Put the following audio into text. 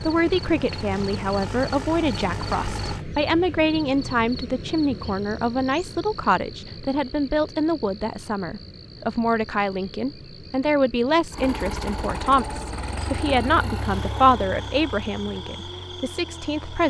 The worthy Cricket family, however, avoided Jack Frost by emigrating in time to the chimney corner of a nice little cottage that had been built in the wood that summer, of Mordecai Lincoln, and there would be less interest in poor Thomas if he had not become the father of Abraham Lincoln, the 16th president